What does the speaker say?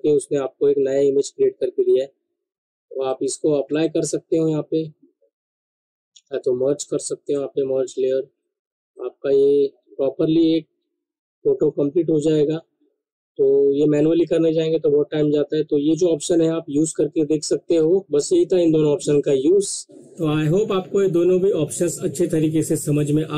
कि उसने आपको एक नया इमेज क्रिएट करके दिया है। तो आप इसको अप्लाई कर सकते हो यहाँ पे, तो मर्ज कर सकते हो यहाँ पे, मर्ज लेयर। आपका ये प्रॉपरली एक फोटो कंप्लीट हो जाएगा। तो ये मैनुअली करने जाएंगे तो बहुत टाइम जाता है। तो ये जो ऑप्शन है आप यूज करके देख सकते हो। बस यही था इन दोनों ऑप्शन का यूज। तो आई होप आपको ये दोनों भी ऑप्शंस अच्छे तरीके से समझ में